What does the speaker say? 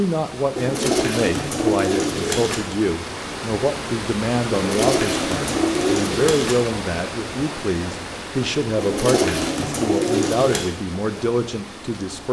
not what answer to make until I have consulted you, nor what we demand on the author's part, but am very willing that, if you please, he should have a partner who will undoubtedly be more diligent to disperse